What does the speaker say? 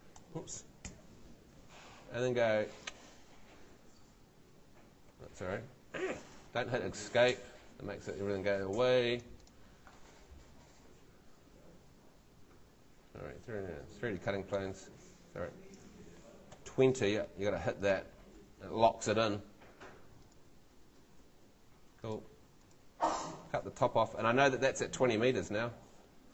Oops. And then go, that's all right. Don't hit escape. It makes everything go away. All right, 3D cutting planes. All right. 20, you got to hit that. It locks it in. Cool. Cut the top off. And I know that that's at 20 meters now.